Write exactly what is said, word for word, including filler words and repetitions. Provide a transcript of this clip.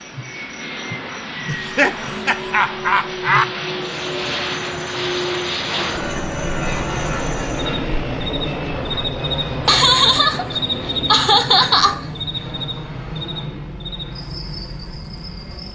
(no speech)